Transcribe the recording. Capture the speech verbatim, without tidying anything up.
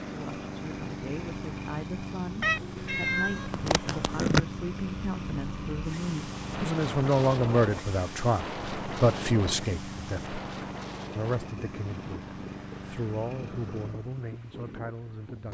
watched her by day with his eye the sun, at night looked with either sleeping countenance through the moon. Prisoners were no longer murdered without trial, but few escaped the death penalty. Arrested the king and queen, threw all who bore noble names or titles into dungeons.